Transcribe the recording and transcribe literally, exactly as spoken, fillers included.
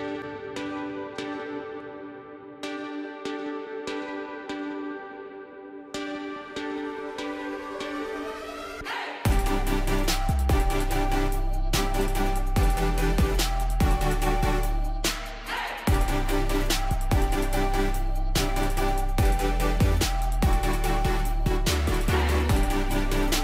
(no speech)